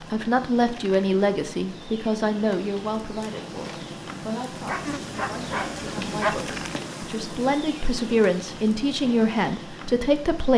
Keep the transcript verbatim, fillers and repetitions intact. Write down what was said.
I've not left you any legacy, because I know you're well provided for. But I promise you my books, your splendid perseverance in teaching your hand to take the place